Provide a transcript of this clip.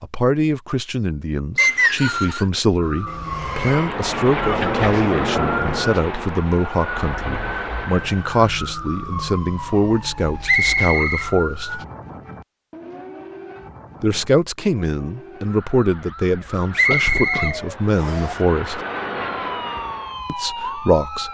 A party of Christian Indians, chiefly from Sillery, planned a stroke of retaliation and set out for the Mohawk country, marching cautiously and sending forward scouts to scour the forest. Their scouts came in and reported that they had found fresh footprints of men in the forest. Rocks,